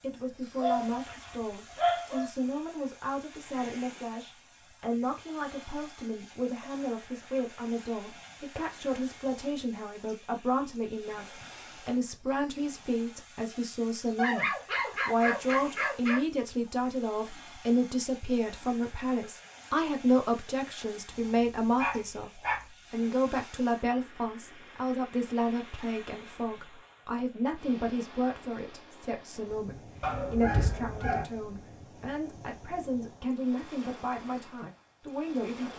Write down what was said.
It was before La Masque stole, when Sir Norman was out of the cellar in a flash, and knocking like a postman with the handle of his whip on the door. He cut short his flirtation, however, abruptly enough, and sprang to his feet as he saw Sir Norman, while George immediately darted off and disappeared from the palace. I have no objections to be made a marquis of, and go back to La Belle France, out of this land of plague and fog. I have nothing but his word for it, said Sir Norman, in a distracted tone, and at present can do nothing but bide my time. The window, if you